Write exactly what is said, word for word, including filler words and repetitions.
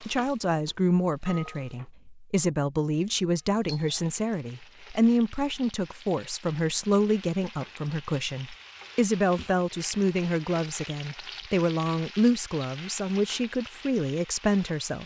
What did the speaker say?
The child's eyes grew more penetrating. Isabel believed she was doubting her sincerity, and the impression took force from her slowly getting up from her cushion. Isabel fell to smoothing her gloves again. They were long, loose gloves on which she could freely expend herself.